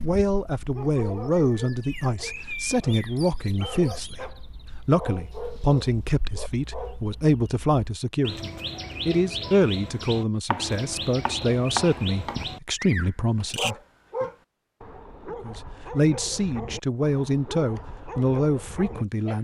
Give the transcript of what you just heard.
Whale after whale rose under the ice, setting it rocking fiercely. Luckily, Ponting kept his feet and was able to fly to security. It is early to call them a success, but they are certainly extremely promising. Laid siege to whales in tow, and although frequently landed